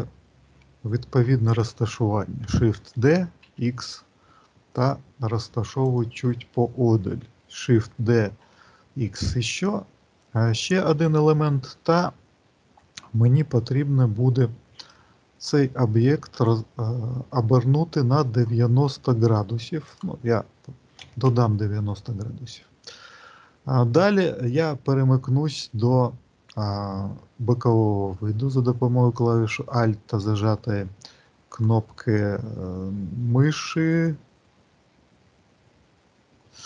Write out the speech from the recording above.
відповідне розташування Shift-D, X та розташовую чуть поодаль Shift-D, X ще один елемент, та мені потрібно буде цей об'єкт обернути на 90 градусів. Ну, я додам 90 градусів. Далі я перемикнусь до бокового виду за допомогою клавіші Alt та зажатої кнопки миші.